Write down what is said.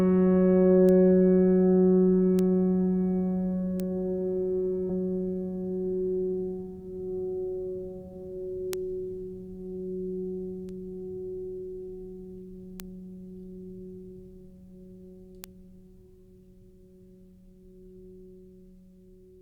(no speech)